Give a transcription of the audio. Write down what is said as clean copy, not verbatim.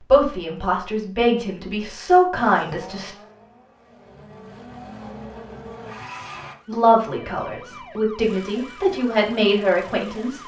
Both the impostors begged him to be so kind as to... Lovely colors. With dignity that you had made her acquaintance,